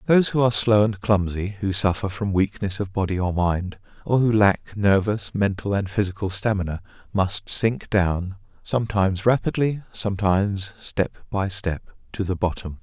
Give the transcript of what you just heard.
Those who are slow and clumsy, who suffer from weakness of body or mind, or who lack nervous, mental and physical stamina, must sink down, sometimes rapidly, sometimes step by step, to the bottom.